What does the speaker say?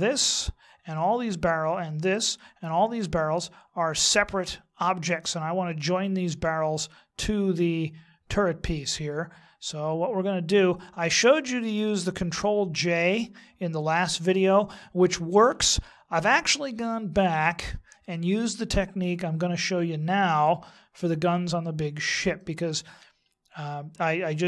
this and all these barrels and this and all these barrels are separate objects, and I want to join these barrels to the turret piece here. So what we're going to do, I showed you to use the Control-J in the last video, which works. I've actually gone back and used the technique I'm going to show you now for the guns on the big ship, because I just